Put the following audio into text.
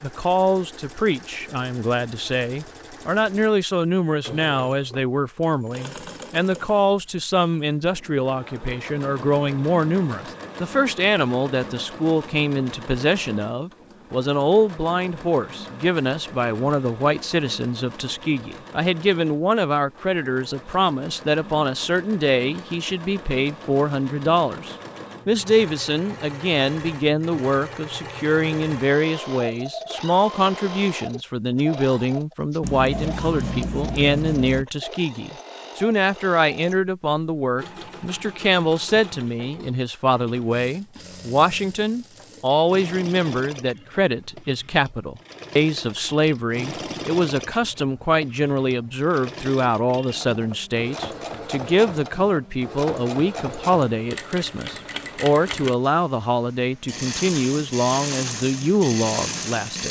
The calls to preach, I am glad to say, are not nearly so numerous now as they were formerly, and the calls to some industrial occupation are growing more numerous. The first animal that the school came into possession of was an old blind horse given us by one of the white citizens of Tuskegee. I had given one of our creditors a promise that upon a certain day he should be paid $400. Miss Davison again began the work of securing in various ways small contributions for the new building from the white and colored people in and near Tuskegee. Soon after I entered upon the work, Mr. Campbell said to me in his fatherly way, "Washington, always remember that credit is capital." In the days of slavery, it was a custom quite generally observed throughout all the southern states to give the colored people a week of holiday at Christmas, or to allow the holiday to continue as long as the Yule log lasted.